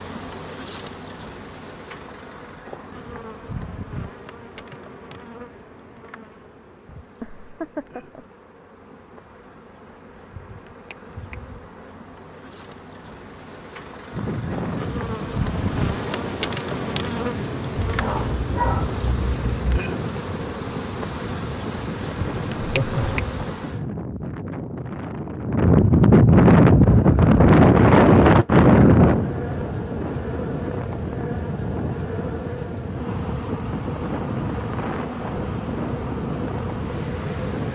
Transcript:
(no speech)